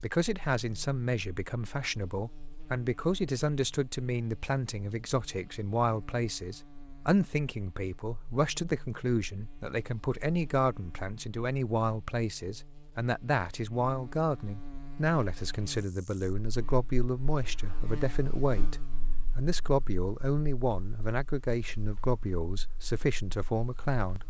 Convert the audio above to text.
because it has in some measure become fashionable, and because it is understood to mean the planting of exotics in wild places, unthinking people rush to the conclusion that they can put any garden plants into any wild places, and that is wild gardening. Now let us consider the balloon as a globule of moisture of a definite weight, and this globule only one of an aggregation of globules sufficient to form a cloud.